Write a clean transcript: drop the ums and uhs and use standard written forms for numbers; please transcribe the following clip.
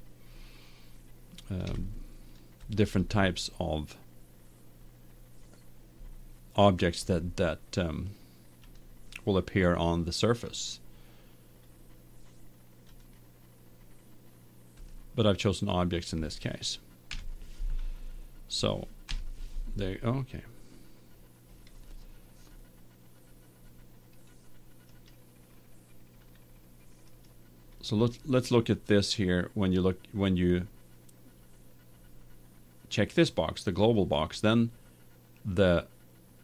different types of objects that will appear on the surface. But I've chosen objects in this case. So there, okay. So let's look at this here. When you check this box, the global box, then the